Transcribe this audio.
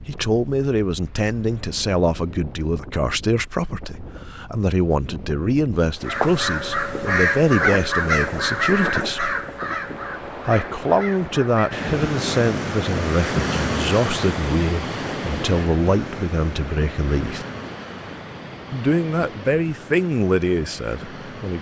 He told me that he was intending to sell off a good deal of the Carstairs property, and that he wanted to reinvest its proceeds in the very best American securities. I clung to that heaven-sent bit of refuge, exhausted and weary, until the light began to break in the east. "Doing that very thing," Lydia said, when he